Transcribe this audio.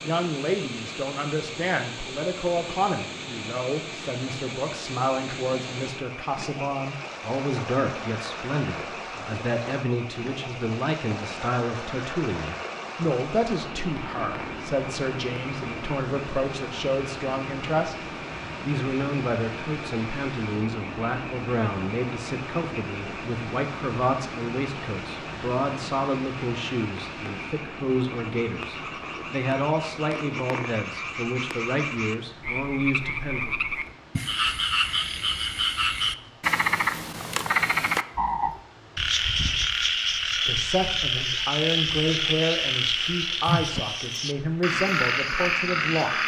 Young ladies don't understand political economy, you know, said Mr. Brooks, smiling towards Mr. Casaubon. All was dark, yet splendid, as that ebony to which has been likened the style of Tertullian. No, that is too hard, said Sir James in a tone of reproach that showed strong interest. These were known by their coats and pantaloons of black or brown, made to sit comfortably, with white cravats and waistcoats, broad, solid-looking shoes, and thick hose or gaiters. They had all slightly bald heads, from which the right ears, long used to pendant. The set of his iron gray hair and his huge eye sockets made him resemble the portrait of Locke.